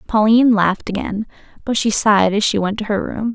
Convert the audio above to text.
Pauline laughed again, but she sighed as she went to her room.